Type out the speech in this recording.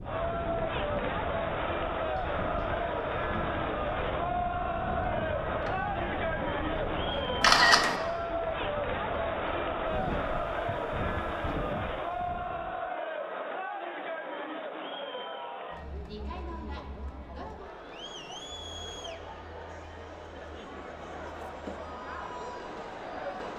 (no speech)